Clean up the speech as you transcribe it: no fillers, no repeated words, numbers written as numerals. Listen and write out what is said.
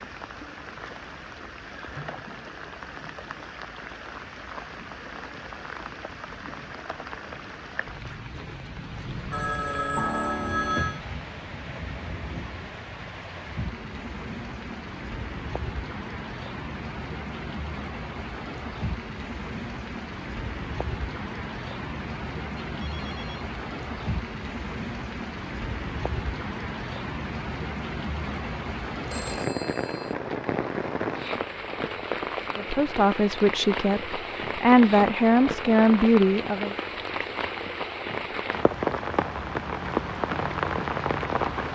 The post office which she kept, and that harum-scarum beauty of a